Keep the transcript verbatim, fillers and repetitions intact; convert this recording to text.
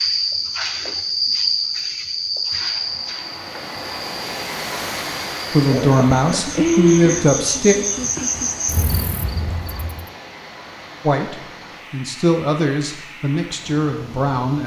Little dormouse, lift up stick, white, and still others a mixture of brown